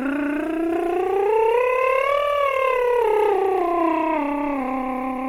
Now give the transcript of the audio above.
(no speech)